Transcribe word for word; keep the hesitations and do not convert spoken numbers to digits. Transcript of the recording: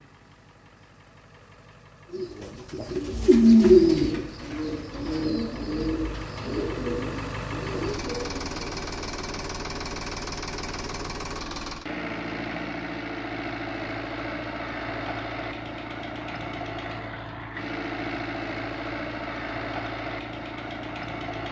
(no speech)